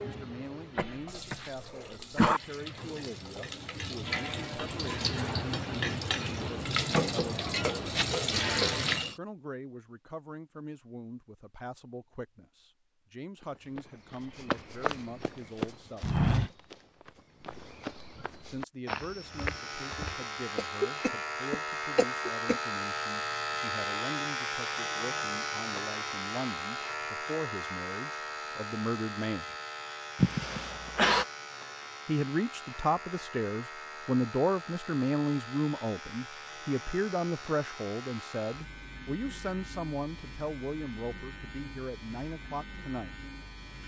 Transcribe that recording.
Mr. Manley remained at the castle as secretary to Olivia, who was making preparations to introduce the English fellow traveler to London. Colonel Grey was recovering from his wound with a passable quickness. James Hutchings had come to look very much his old self. Since the advertisement the papers had given her had failed to produce that information, she had a London detective working on the life in London, before his marriage, of the murdered man. He had reached the top of the stairs when the door of Mr. Manley's room opened. He appeared on the threshold and said, "Will you send someone to tell William Roper to be here at 9 o'clock tonight?"